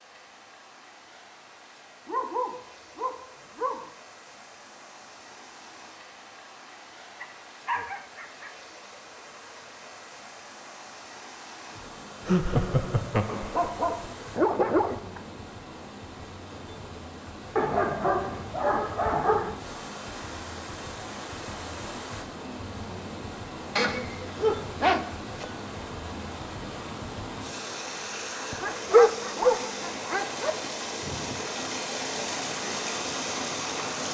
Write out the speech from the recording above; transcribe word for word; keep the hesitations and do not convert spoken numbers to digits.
(no speech)